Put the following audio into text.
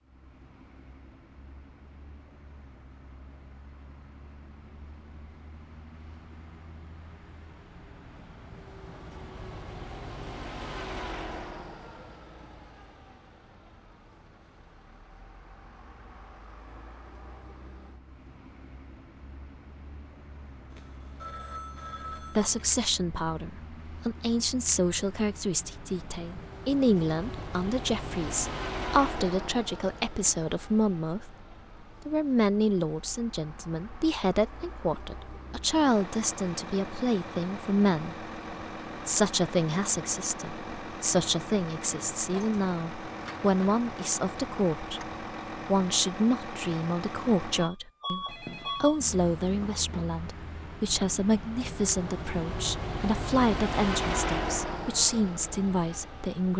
The succession powder, an ancient social characteristic detail. In England, under Jeffreys, after the tragical episode of Monmouth, there were many lords and gentlemen beheaded and quartered, a child destined to be a plaything for men. Such a thing has existed. Such a thing exists even now. When one is of the court, one should not dream of the courtyard. Owns Lothian in Westmoreland, which has a magnificent approach and a flight of entrance steps which seems to invite the